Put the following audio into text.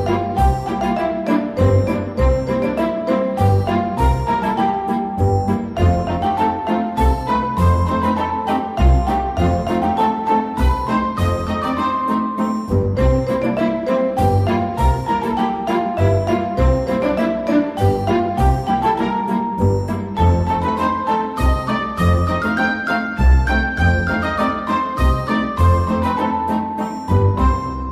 (no speech)